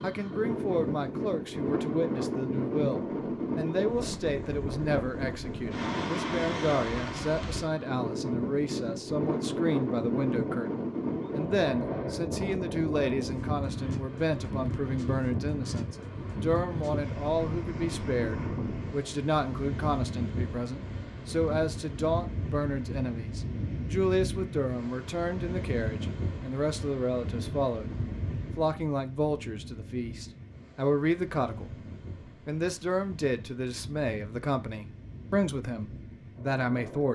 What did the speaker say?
I can bring forward my clerks who were to witness the new will, and they will state that it was never executed. Miss Berengaria sat beside Alice in a recess somewhat screened by the window curtain, and then, since he and the two ladies and Coniston were bent upon proving Bernard's innocence, Durham wanted all who could be spared, which did not include Coniston, to be present, so as to daunt Bernard's enemies. Julius with Durham returned in the carriage, and the rest of the relatives followed, flocking like vultures to the feast. I will read the codicil. And this Durham did to the dismay of the company, friends with him, that I may thwart